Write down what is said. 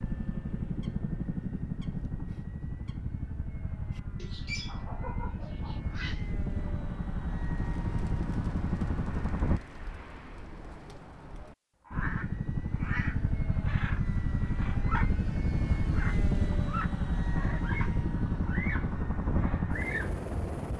(no speech)